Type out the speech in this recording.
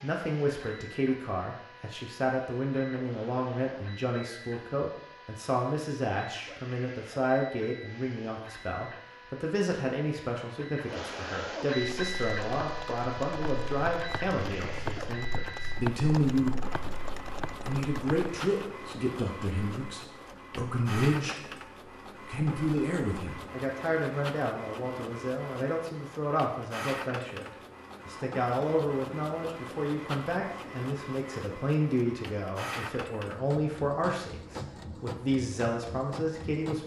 Nothing whispered to Katie Carr as she sat at the window knitting a long rent in Johnny's school coat and saw Mrs. Ashe come in at the side gate and ring the office bell, but the visit had any special significance for her. Debbie's sister-in-law brought a bundle of dried chamomile to St. Curtis. They tell me you made a great trip to get Dr. Hendricks. Broken Bridge. Came through the air with him. I got tired and run down while Walter was ill, and I don't seem to throw it off as I hoped I should. Stick out all over with knowledge before you come back, and this makes it a plain duty to go, if it were only for our sakes. With these zealous promises, Katie was